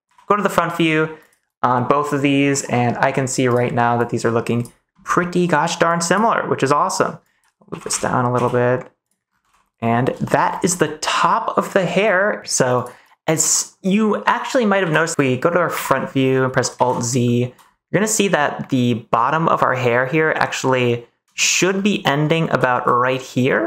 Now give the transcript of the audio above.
Go to the front view on both of these, and I can see right now that these are looking pretty gosh darn similar, which is awesome. I'll move this down a little bit. And that is the top of the hair. So as you actually might have noticed, we go to our front view and press Alt-Z, you're gonna see that the bottom of our hair here actually should be ending about right here.